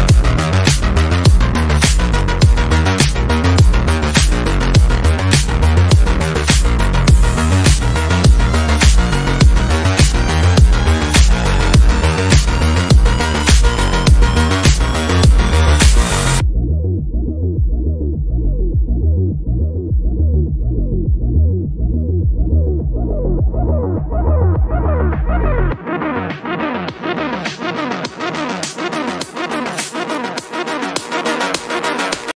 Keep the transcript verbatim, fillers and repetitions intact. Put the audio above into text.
(no speech)